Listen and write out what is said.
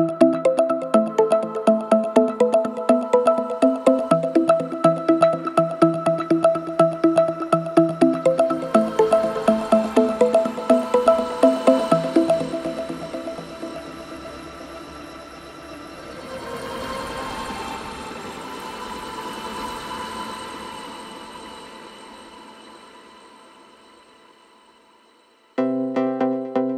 (no speech)